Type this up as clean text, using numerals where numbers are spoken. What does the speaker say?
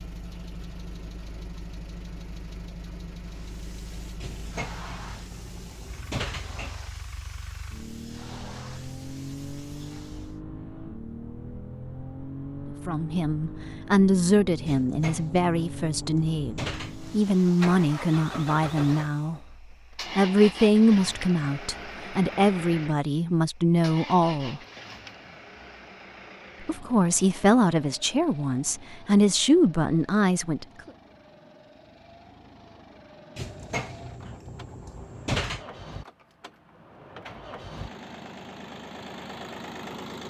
From him and deserted him in his very first need. Even money cannot buy them now. Everything must come out, and everybody must know all. Of course, he fell out of his chair once, and his shoe button eyes went click.